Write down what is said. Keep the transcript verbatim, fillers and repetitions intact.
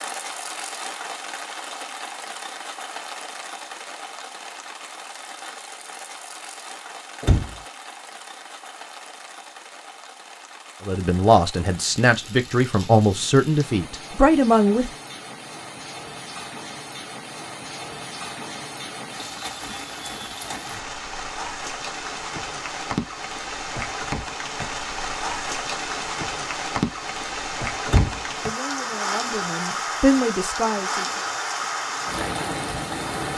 That had been lost and had snatched victory from almost certain defeat. Bright among with thinly disguised.